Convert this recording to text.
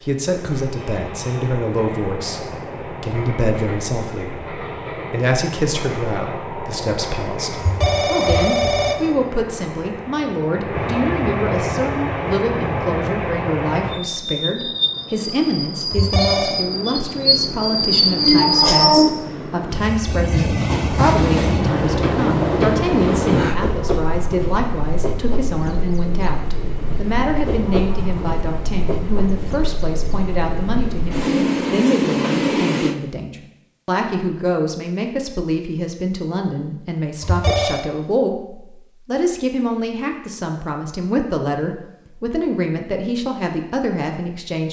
He had sent Cosette to bed, saying to her in a low voice, "Get into bed very softly." And as he kissed her brow, the steps paused. "Well then, we will put simply, my lord, do you remember a certain little enclosure where your life was spared? His Eminence is the most illustrious politician of times past, of times present, probably of times to come." D'Artagnan, seeing Athos rise, did likewise, took his arm, and went out. The matter had been named to him by D'Artagnan, who in the first place pointed out the money to him, then Midori, and then the danger. The lackey who goes may make us believe he has been to London, and may stop at Châtellerault. Let us give him only half the sum promised him with the letter, with an agreement that he shall have the other half in exchange